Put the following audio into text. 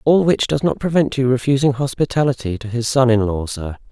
all which does not prevent you refusing hospitality to his son-in-law, sir.